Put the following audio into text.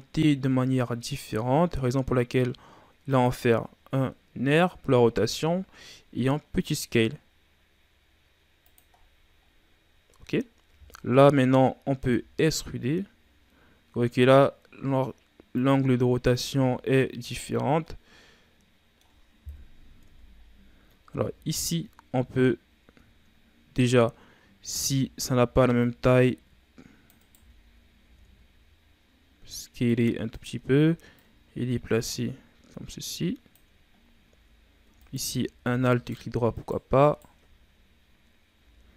de manière différente, raison pour laquelle il va en faire un air pour la rotation et un petit scale. Ok, là maintenant on peut extruder. Ok, là l'angle de rotation est différent. Alors ici on peut déjà, si ça n'a pas la même taille, scaler un tout petit peu et les placer comme ceci. Ici un alt et clic droit, pourquoi pas.